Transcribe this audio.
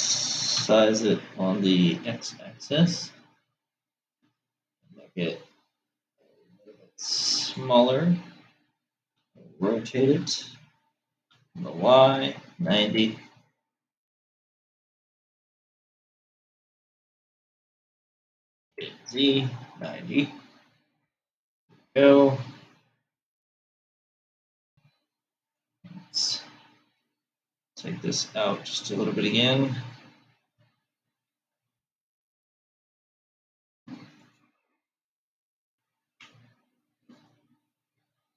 size it on the x-axis, make it a little bit smaller, rotate it on the y, 90, z, 90, go. Let's take this out just a little bit again.